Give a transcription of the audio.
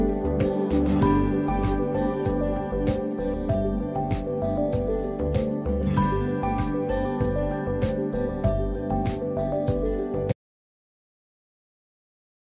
(no speech)